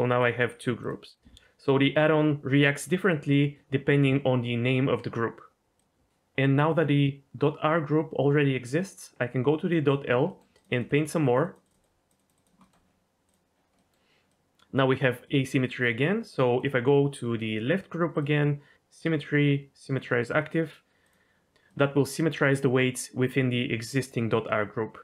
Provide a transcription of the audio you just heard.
So now I have 2 groups. So the add-on reacts differently depending on the name of the group. And now that the .r group already exists, I can go to the .l and paint some more. Now we have asymmetry again. So if I go to the left group again, symmetry, symmetrize active, that will symmetrize the weights within the existing .r group.